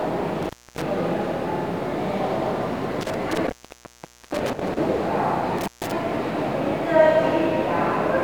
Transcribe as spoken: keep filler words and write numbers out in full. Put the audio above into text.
(no speech)